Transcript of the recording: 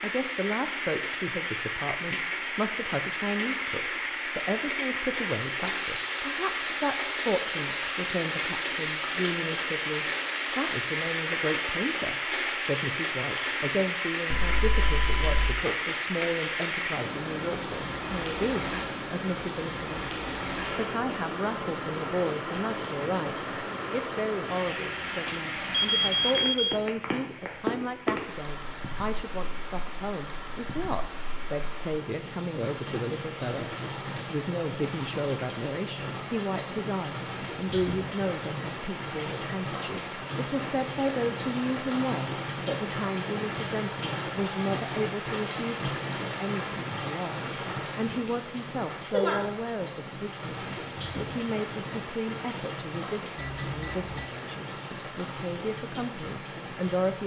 I guess the last folks who had this apartment must have had a Chinese cook, for everything is put away backward. Perhaps that's fortunate, returned the captain, ruminatively. That was the name of a great painter, said Mrs. White, again feeling how difficult it was to talk to a small and enterprising New Yorker. Maybe, admitted the little man. But I have Raffle from the boys, and that's all right. It's very horrible, said Ned, and if I thought we were going through a time like that again, I should want to stop at home. Is what? Begged Tavia, coming over to the little fellow, with no hidden show of admiration. He wiped his eyes and blew his nose on his pink-bordered handkerchief. It was said by those who knew him well that the kindly little gentleman was never able to refuse Patsy anything for long, and he was himself so well aware of this weakness that he made the supreme effort to resist her on this occasion. With Tavia for company and Dorothy